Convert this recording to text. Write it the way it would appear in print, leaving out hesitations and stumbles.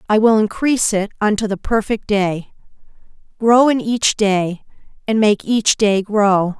I will increase it unto the perfect day. Grow in each day, and make each day grow.